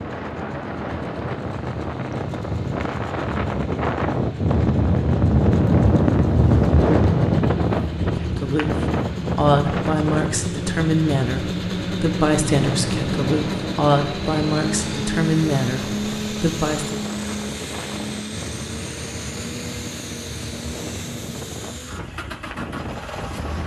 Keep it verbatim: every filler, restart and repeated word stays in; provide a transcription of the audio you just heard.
To live, awed by Mark's determined manner, the bystanders kept aloof, awed by Mark's determined manner, the bystanders.